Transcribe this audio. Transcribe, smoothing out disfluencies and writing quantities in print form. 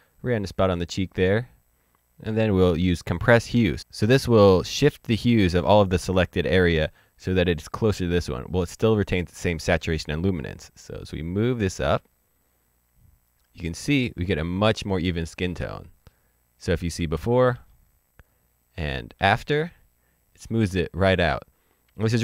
random spot on the cheek there. And then we'll use compress hues. So this will shift the hues of all of the selected area so that it's closer to this one. Well, it still retains the same saturation and luminance. So as we move this up, you can see we get a much more even skin tone. So if you see before and after, it smooths it right out. This is